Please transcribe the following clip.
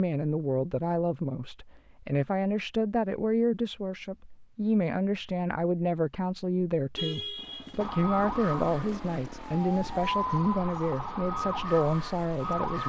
man in the world that I love most. And if I understood that it were your disworship, ye may understand I would never counsel you thereto. But King Arthur and all his knights, and in especial Queen Guinevere, made such dole and sorrow that it was